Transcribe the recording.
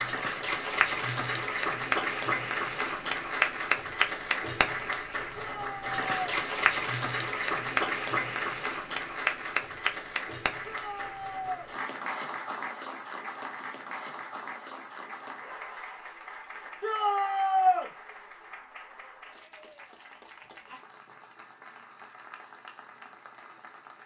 (no speech)